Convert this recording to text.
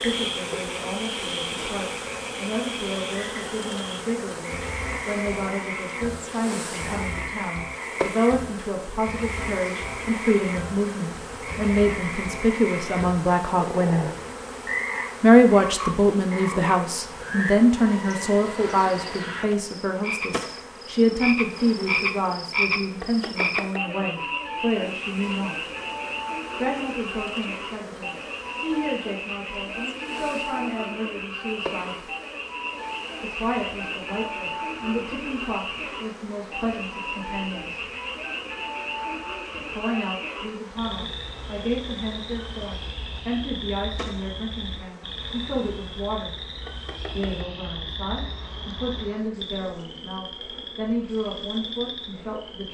This is the way all of students start. Another girl therefore given them vigorously when they got over their first silence in coming to town, developed into a positive courage and freedom of movement, and made them conspicuous among Black Hawk women. Mary watched the boatman leave the house, and then turning her sorrowful eyes to the face of her hostess, she attempted feebly to rise with the intention of going away, where she knew not. Grandmother broke in excitedly. "See here, Jake Marshall, don't you go trying to have murder and suicide." The quiet was delightful, and the ticking clock was the most pleasant of companions. Going out through the tunnel, I gave the hands their form, emptied the ice from their drinking can, and filled it with water. He laid over on his side, and put the end of the barrel in his mouth. Then he drew up one foot and felt for the